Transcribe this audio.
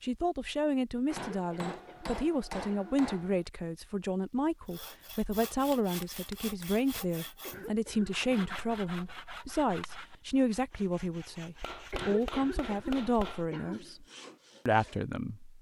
She thought of showing it to Mr. Darling, but he was tutting up winter greatcoats for John and Michael, with a wet towel around his head to keep his brain clear, and it seemed a shame to trouble him. Besides, she knew exactly what he would say. It all comes of having a dog for a nurse. After them.